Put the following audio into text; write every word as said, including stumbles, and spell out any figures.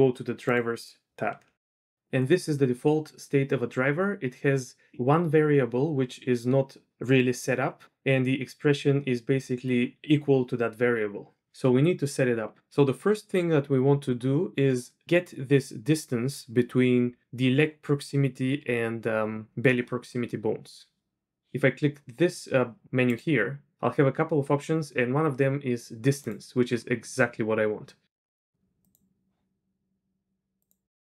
go to the drivers tab. And this is the default state of a driver. It has one variable which is not really set up, and the expression is basically equal to that variable. So we need to set it up. So the first thing that we want to do is get this distance between the leg proximity and um, belly proximity bones. If I click this uh, menu here, I'll have a couple of options, and one of them is distance, which is exactly what I want.